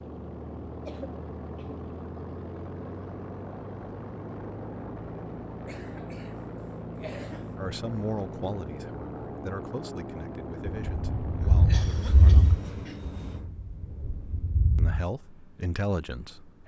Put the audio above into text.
There are some moral qualities, however, that are closely connected with efficiency, while others are not. The health, intelligence,